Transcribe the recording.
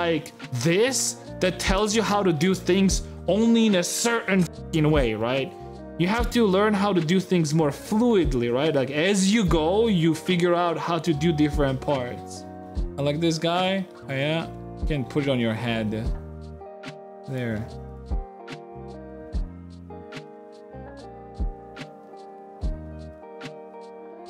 like this that tells you how to do things only in a certain way, right? You have to learn how to do things more fluidly, right? Like as you go, you figure out how to do different parts. I like this guy. Oh yeah, you can put it on your head. There.